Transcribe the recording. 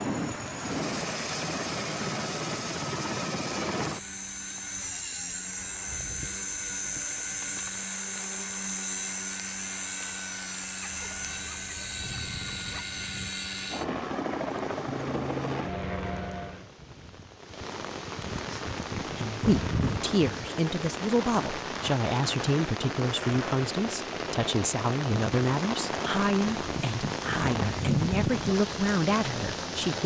Weep through tears into this little bottle. Shall I ascertain particulars for you, Constance, touching Sally and other matters? Higher and higher, and whenever he looked round at her, she